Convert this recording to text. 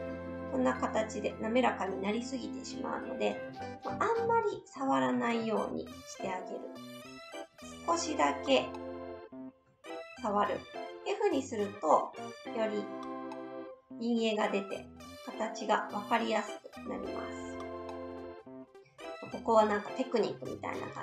こんな形で滑らかになりすぎてしまうので、あんまり触らないようにしてあげる。少しだけ触る。っていう風にすると、より陰影が出て、形がわかりやすくなります。ここはなんかテクニックみたいな感